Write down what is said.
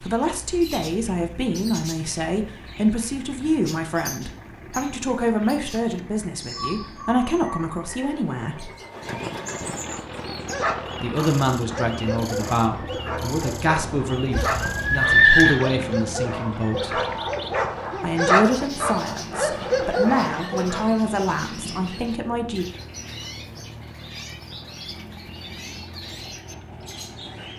For the last 2 days I have been, I may say, in pursuit of you, my friend, having to talk over most urgent business with you, and I cannot come across you anywhere. The other man was dragged in over the bow, and with a gasp of relief, Natty pulled away from the sinking boat. I endured it in silence, but now, when time has elapsed, I think it my duty.